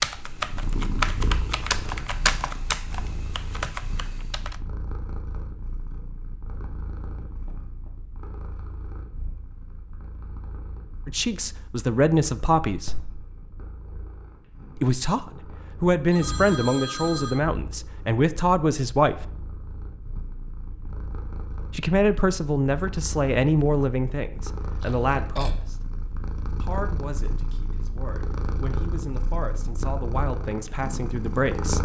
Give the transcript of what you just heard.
Her cheeks was the redness of poppies. It was Todd, who had been his friend among the trolls of the mountains, and with Todd was his wife. She commanded Percival never to slay any more living things, and the lad promised. Hard was it to keep his word when he was in the forest and saw the wild things passing through the brakes.